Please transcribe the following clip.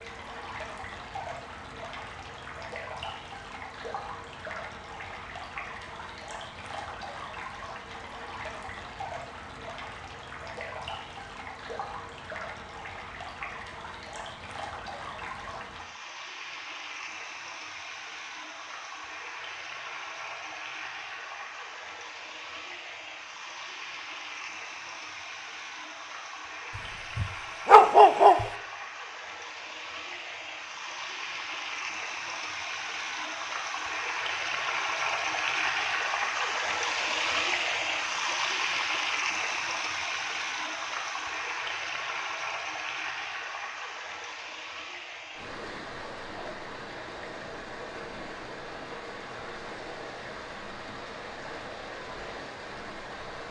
(no speech)